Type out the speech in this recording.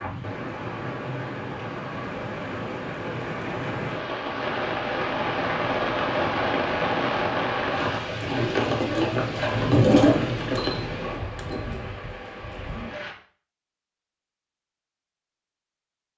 (no speech)